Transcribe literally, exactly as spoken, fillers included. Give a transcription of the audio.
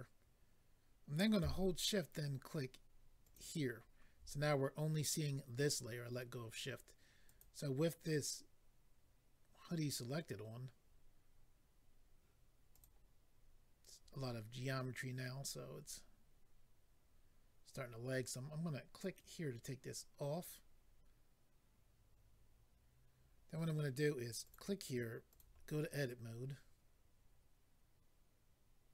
I'm then going to hold shift and click here. So now we're only seeing this layer. I let go of shift. So with this hoodie selected on, it's a lot of geometry now, so it's starting to lag some. I'm going to click here to take this off. Then what I'm going to do is click here, go to edit mode.